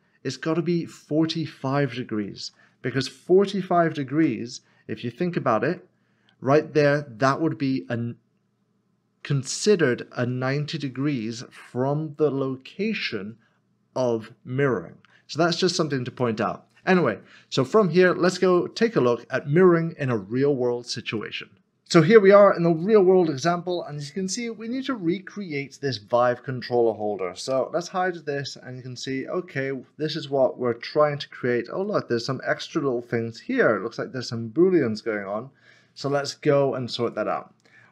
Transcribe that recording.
It's got to be 45 degrees, because 45 degrees, if you think about it, right there, that would be considered a 90 degrees from the location of mirroring. So that's just something to point out. Anyway, so from here, let's go take a look at mirroring in a real-world situation. So here we are in the real-world example, and as you can see, we need to recreate this Vive controller holder. So let's hide this, and you can see, okay, this is what we're trying to create. Oh look, there's some extra little things here. It looks like there's some booleans going on. So let's go and sort that out.